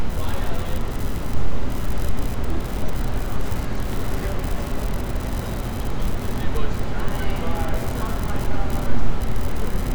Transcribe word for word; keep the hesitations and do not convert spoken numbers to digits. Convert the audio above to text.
(no speech)